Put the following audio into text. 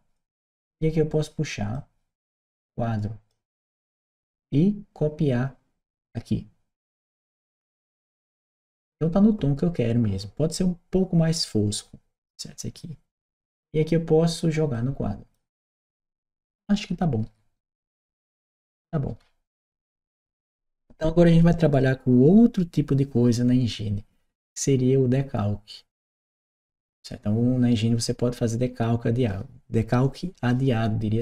E aqui eu posso puxar quadro e copiar aqui. Então tá no tom que eu quero mesmo. Pode ser um pouco mais fosco, certo? Isso aqui. E aqui eu posso jogar no quadro. Acho que tá bom. Tá bom. Então agora a gente vai trabalhar com outro tipo de coisa na engine. Seria o decalque. Certo? Então na engine você pode fazer decalque adiado, diria